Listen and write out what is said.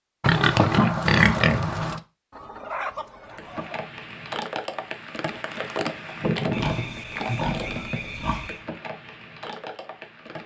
(no speech)